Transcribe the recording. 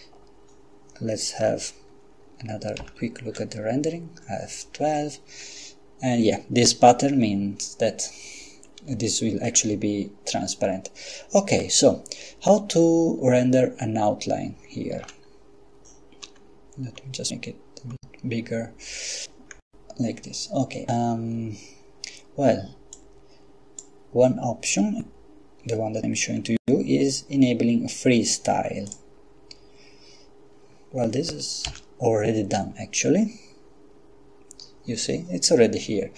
Let's have another quick look at the rendering. I have 12, and yeah, this pattern means that this will actually be transparent. Okay, so how to render an outline here? Let me just make it a bit bigger, like this. Okay, well, one option, the one that I'm showing to you, is enabling freestyle. Well, this is already done actually. You see, it's already here.